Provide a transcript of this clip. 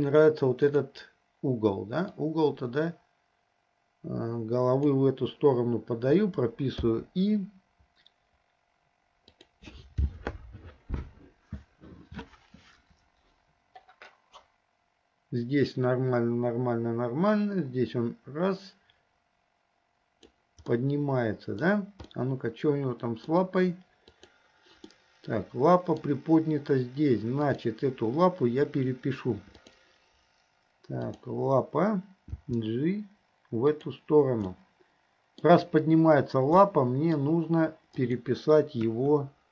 нравится вот этот угол, да? Угол тогда головы в эту сторону подаю, прописываю и здесь нормально. Здесь он раз поднимается, да? А ну-ка, что у него там с лапой? Так, лапа приподнята здесь. Значит, эту лапу я перепишу. Так, лапа G в эту сторону. Раз поднимается лапа, мне нужно переписать его